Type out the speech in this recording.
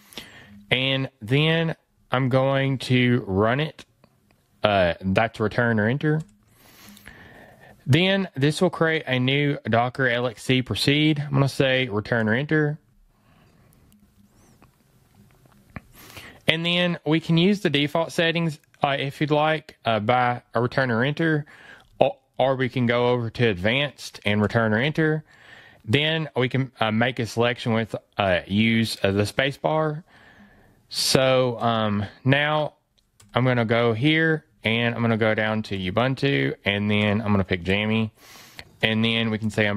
And then I'm going to run it. That's return or enter. Then this will create a new Docker LXC proceed. I'm going to say return or enter. And then we can use the default settings if you'd like by a return or enter, or we can go over to advanced and return or enter. Then we can make a selection with use the space bar. So now I'm going to go here and I'm going to go down to Ubuntu, and then I'm going to pick Jammy, and then we can say I'm